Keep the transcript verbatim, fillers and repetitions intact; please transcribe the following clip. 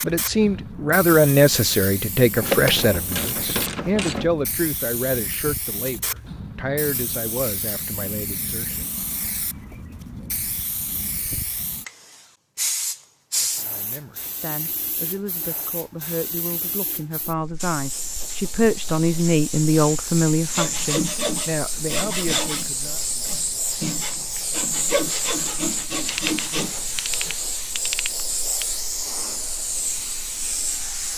but it seemed rather unnecessary to take a fresh set of notes, and to tell the truth, I rather shirked the labor, tired as I was after my late exertion. Then, as Elizabeth caught the hurt, bewildered look in her father's eyes, she perched on his knee in the old familiar fashion. Now, they obviously could not...